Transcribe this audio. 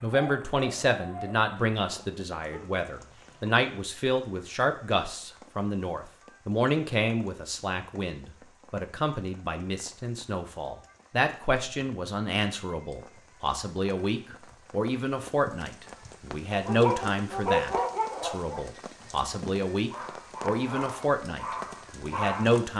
November 27 did not bring us the desired weather. The night was filled with sharp gusts from the north. The morning came with a slack wind, but accompanied by mist and snowfall. That question was unanswerable, possibly a week or even a fortnight. We had no time for that. Possibly a week or even a fortnight. We had no time.